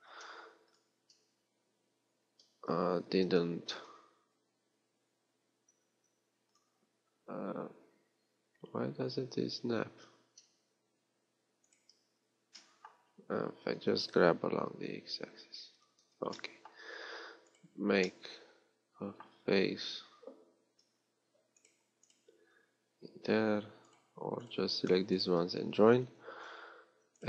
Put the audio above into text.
didn't why doesn't it snap? If I just grab along the x-axis, okay, make a face there, or just select these ones and join,